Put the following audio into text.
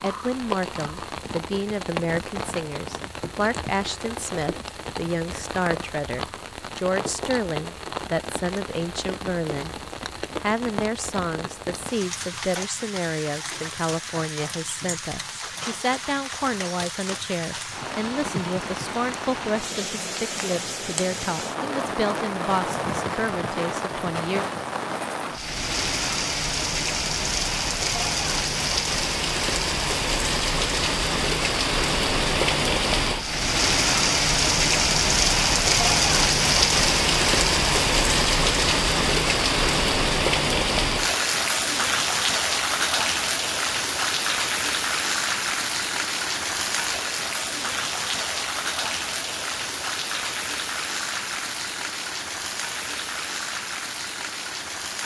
Edwin Markham, the Dean of American Singers, Clark Ashton Smith, the young star treader, George Sterling, that son of ancient Merlin, have in their songs the seeds of better scenarios than California has sent us. He sat down cornerwise on a chair and listened with a scornful thrust of his thick lips to their talk. It was built in the Boston suburban taste of 20 years.